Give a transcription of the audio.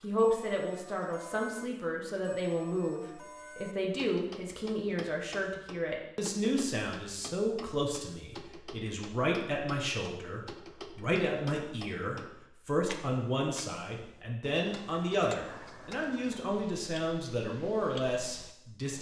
He hopes that it will startle some sleeper so that they will move. If they do, his keen ears are sure to hear it. This new sound is so close to me. It is right at my shoulder, right at my ear, first on one side and then on the other. And I'm used only to sounds that are more or less distant.